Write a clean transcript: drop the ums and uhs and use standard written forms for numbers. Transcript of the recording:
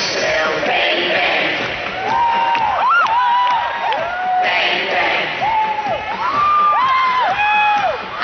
(no speech)